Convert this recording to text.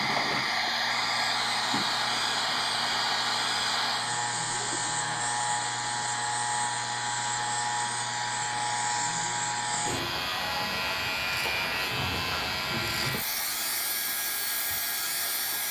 (no speech)